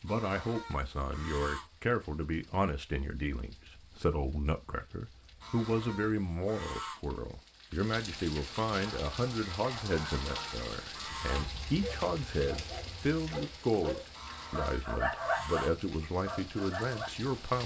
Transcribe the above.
"But I hope, my son, you're careful to be honest in your dealings," said old Nutcracker, who was a very moral squirrel. "Your Majesty will find 100 hogsheads in that cellar, and each hogshead filled with gold, Rosamond, but as it was likely to advance your power